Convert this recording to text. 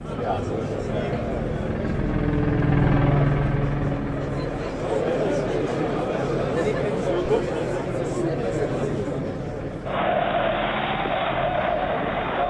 (no speech)